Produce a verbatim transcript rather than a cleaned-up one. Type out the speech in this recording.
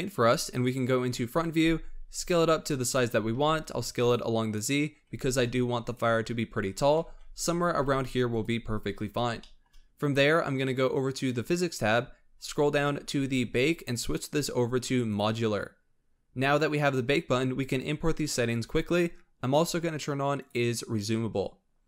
for us, and we can go into front view, scale it up to the size that we want. I'll scale it along the Z because I do want the fire to be pretty tall. Somewhere around here will be perfectly fine. From there, I'm going to go over to the physics tab, scroll down to the bake, and switch this over to modular. Now that we have the bake button, we can import these settings quickly. I'm also going to turn on is resumable.